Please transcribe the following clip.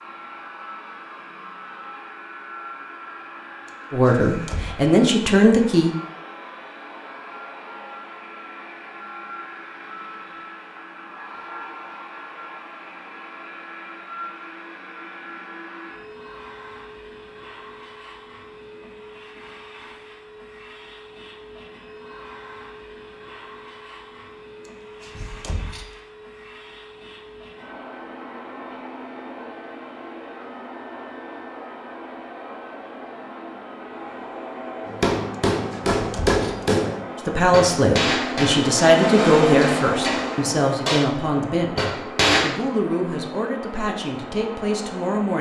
Order. And then she turned the key. The palace lay, and she decided to go there first. Themselves again upon the bed. The Boolooroo has ordered the patching to take place tomorrow morning.